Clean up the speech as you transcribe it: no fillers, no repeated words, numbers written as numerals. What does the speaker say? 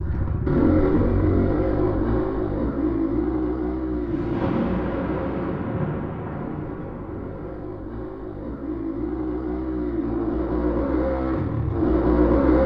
(no speech)